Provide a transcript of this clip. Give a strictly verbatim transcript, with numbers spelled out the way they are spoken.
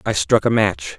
I struck a match.